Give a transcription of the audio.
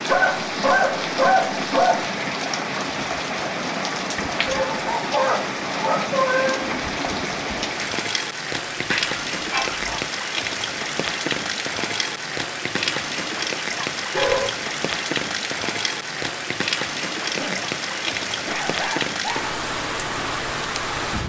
(no speech)